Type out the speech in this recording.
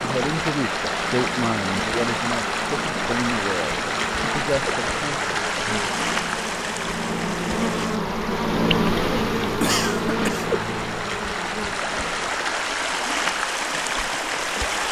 Head into the great mind, what is the most perfect thing in the world, to possess the